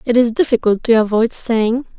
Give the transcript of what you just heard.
It is difficult to avoid saying